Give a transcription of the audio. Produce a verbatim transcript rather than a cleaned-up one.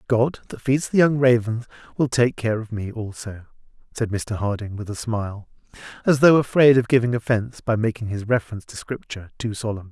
God, that feeds the young ravens, will take care of me also," said Mister Harding with a smile, as though afraid of giving offence by making his reference to Scripture too solemn.